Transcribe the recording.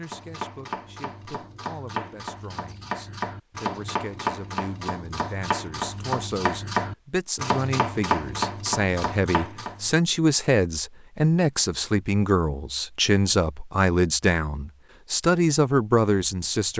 her sketchbook, she had put all of her best drawings. There were sketches of nude women, dancers, torsos, bits of running figures, sad, heavy, sensuous heads and necks of sleeping girls, chins up, eyelids down, studies of her brothers and sisters.